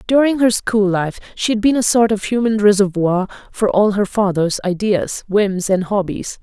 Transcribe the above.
During her school life, she'd been a sort of human reservoir for all her father's ideas, whims, and hobbies.